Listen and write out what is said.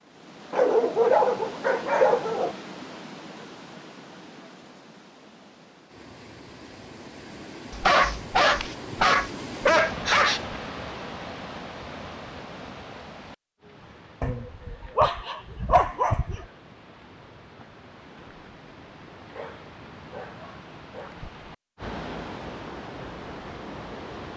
(no speech)